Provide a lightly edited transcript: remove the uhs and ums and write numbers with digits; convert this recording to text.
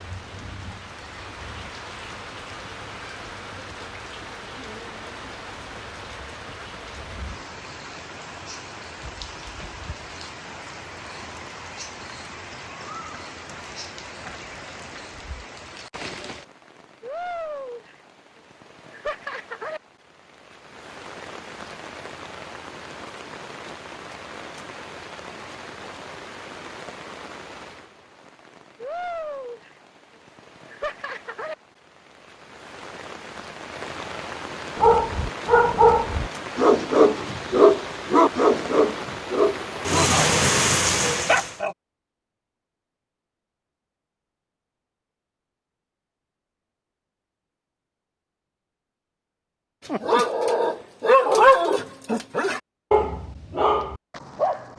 (no speech)